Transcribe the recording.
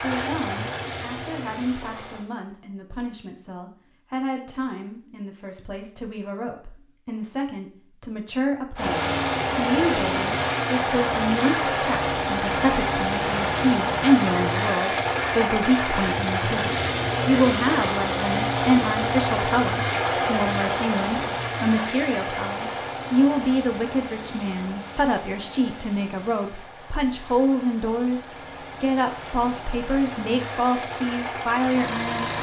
Laurent, after having passed a month in the punishment cell, had had time, in the first place, to weave a rope, in the second, to mature a plan. He knew then this was the most cracked and decrepit thing to receive anywhere in the world, was the weak point in the prison. "You will have, like Venice, an artificial power," Mortimer fumed, "a material power. You will be the wicked rich man, cut up your sheet to make a rope, punch holes in doors, get up false papers, make false keys, file your errands.